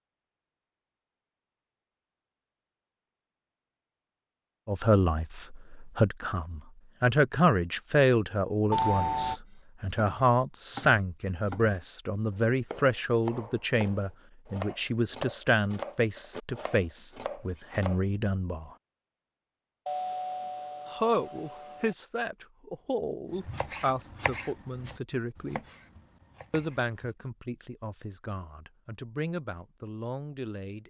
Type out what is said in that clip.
of her life had come, and her courage failed her all at once, and her heart sank in her breast on the very threshold of the chamber in which she was to stand face to face with Henry Dunbar. "Oh, is that all?" asked the footman satirically. The banker, completely off his guard, and to bring about the long-delayed